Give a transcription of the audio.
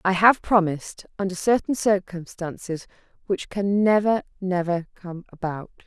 I have promised, under certain circumstances which can never come about.